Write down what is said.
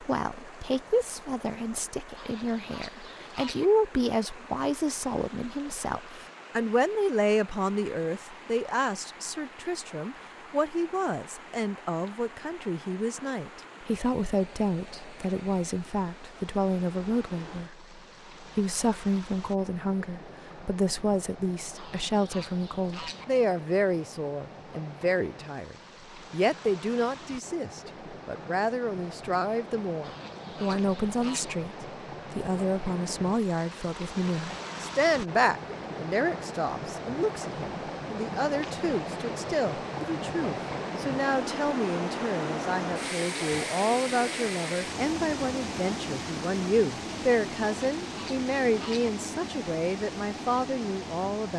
Well, take this feather and stick it in your hair, and you will be as wise as Solomon himself." And when they lay upon the earth, they asked Sir Tristram what he was, and of what country he was knight. He thought without doubt that it was, in fact, the dwelling of a road laborer. He was suffering from cold and hunger, but this was, at least, a shelter from the cold. "They are very sore and very tired, yet they do not desist, but rather only strive the more." One opens on the street, the other upon a small yard filled with manure. "Stand back!" And Eric stops and looks at him, and the other too stood still, for the truth. "So now tell me in turn, as I have told you, all about your lover, and by what adventure he won you." "Fair cousin, he married me in such a way that my father knew all about